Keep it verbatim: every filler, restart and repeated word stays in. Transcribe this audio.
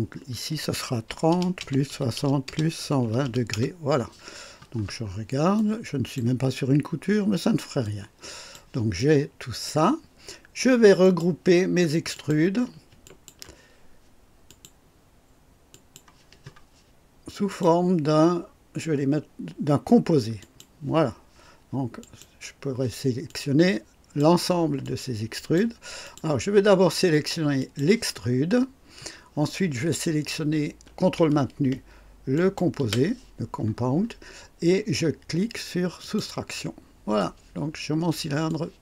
Donc ici, ce sera trente, plus soixante, plus cent vingt degrés. Voilà. Donc je regarde, je ne suis même pas sur une couture, mais ça ne ferait rien. Donc j'ai tout ça. Je vais regrouper mes extrudes sous forme d'un, je vais les mettre d'un composé. Voilà. Donc je pourrais sélectionner l'ensemble de ces extrudes. Alors je vais d'abord sélectionner l'extrude. Ensuite, je vais sélectionner, contrôle maintenu, le composé, le compound, et je clique sur soustraction. Voilà, donc j'ai mon cylindre